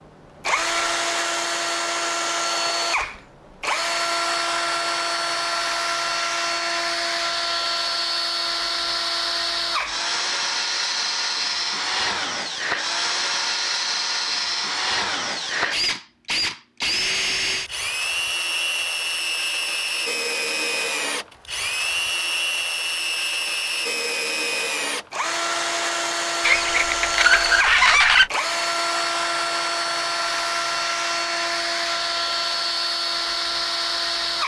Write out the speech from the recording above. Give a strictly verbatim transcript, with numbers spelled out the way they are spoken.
(no speech)